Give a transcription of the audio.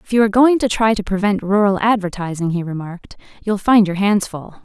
If you are going to try to prevent rural advertising, he remarked, you'll find your hands full.